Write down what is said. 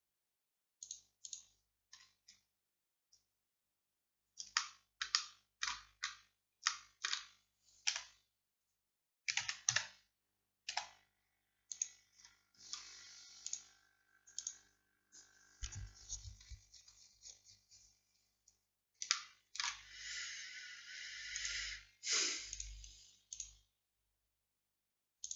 (no speech)